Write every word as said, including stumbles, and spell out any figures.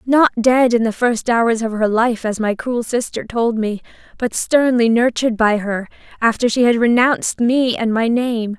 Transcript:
Not dead in the first hours of her life, as my cruel sister told me, but sternly nurtured by her, after she had renounced me and my name.